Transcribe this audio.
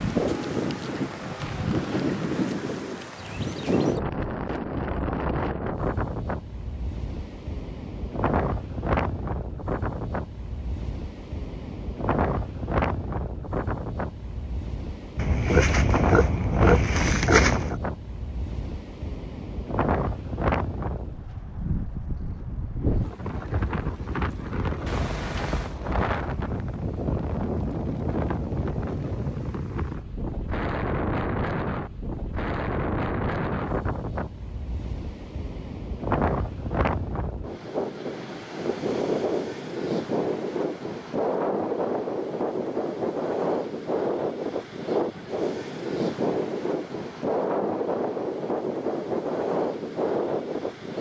(no speech)